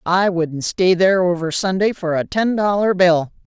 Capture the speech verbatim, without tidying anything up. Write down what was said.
I wouldn't stay there over Sunday for a ten dollar bill.